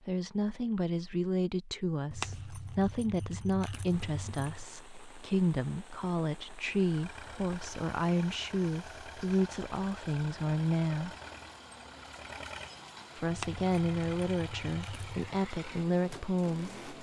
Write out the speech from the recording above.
There is nothing but is related to us, nothing that does not interest us. Kingdom, college, tree, horse, or iron shoe, the roots of all things are in man. For us again in their literature, in epic and lyric poems,